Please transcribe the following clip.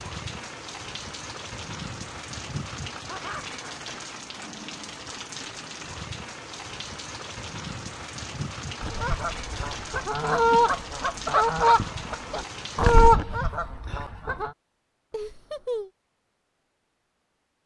(no speech)